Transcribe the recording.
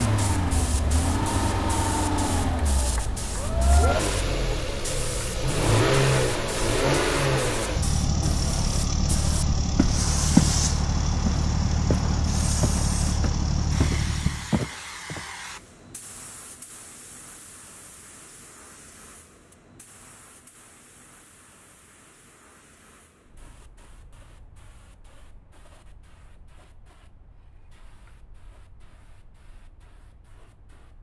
(no speech)